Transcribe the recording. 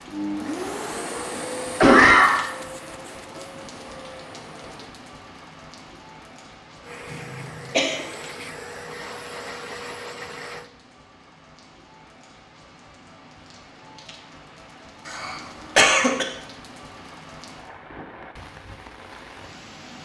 (no speech)